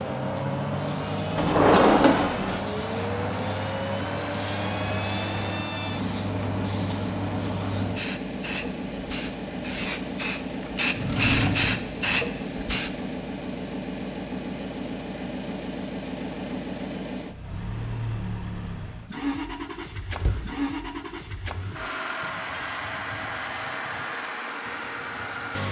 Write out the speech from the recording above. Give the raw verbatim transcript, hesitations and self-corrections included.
(no speech)